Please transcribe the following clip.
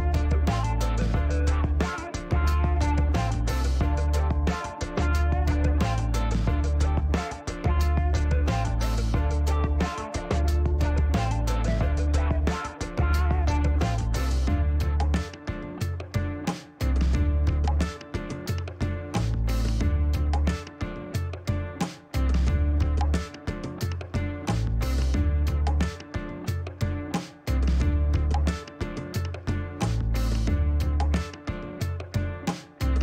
(no speech)